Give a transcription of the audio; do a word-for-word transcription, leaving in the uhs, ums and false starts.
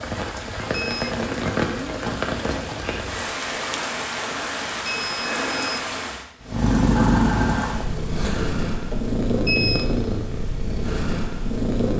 (no speech)